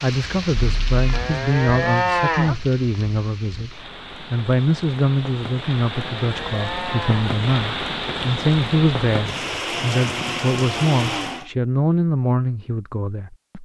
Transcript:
I discovered this by his being out on the second or third evening of our visit, and by Mrs. Gummidge's looking up at the Dutch clock becoming the 9, and saying he was there, and that what was more, she had known in the morning he would go there.